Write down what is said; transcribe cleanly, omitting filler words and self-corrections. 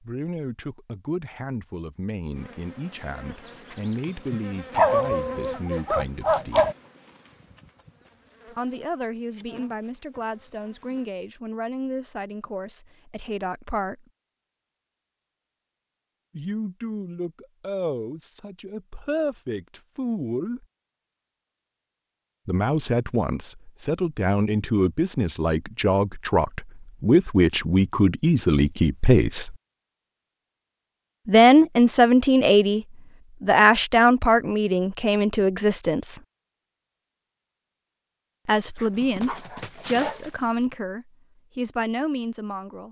Bruno took a good handful of mane in each hand and made believe to guide this new kind of steed. On the other, he was beaten by Mr. Gladstone's Greengage when running the deciding course at Haydock Park. "You do look, such a perfect fool." The mouse at once settled down into a businesslike jog-trot, with which we could easily keep pace. Then, in 1780, the Ashdown Park meeting came into existence. As plebeian, just a common cur, he is by no means a mongrel,